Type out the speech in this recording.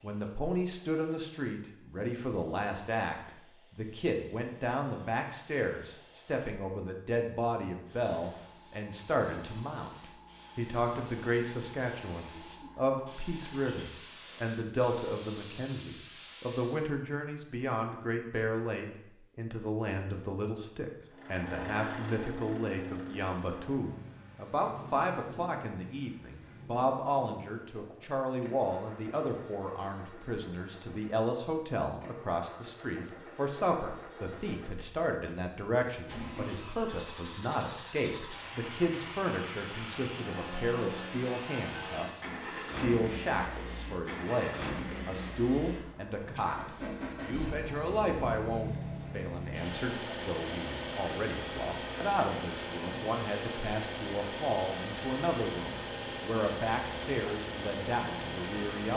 When the pony stood on the street, ready for the last act, the kid went down the back stairs, stepping over the dead body of Belle, and started to mount. He talked of the Great Saskatchewan, of Peace River, and the delta of the Mackenzie, of the winter journeys beyond Great Bear Lake into the land of the Little Sticks, and the half-mythical lake of Yamba-Tooh. About 5 o'clock in the evening, Bob Ollinger took Charlie Wall and the other 4 armed prisoners to the Ellis Hotel across the street for supper. The thief had started in that direction, but his purpose was not escape. The kid's furniture consisted of a pair of steel handcuffs, steel shackles for his legs, a stool, and a cot. "You bet your life I won't," Phelan answered, though he was already flawed. And out of this room, one had to pass through a hall into another room, where a back stairs led down to the rear yard.